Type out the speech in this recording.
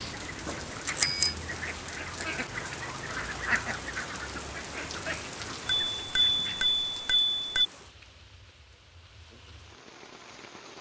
(no speech)